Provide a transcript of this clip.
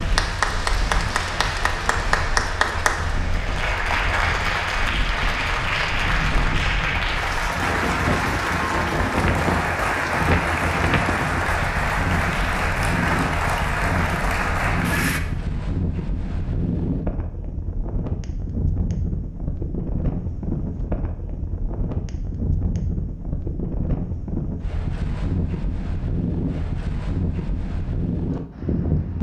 (no speech)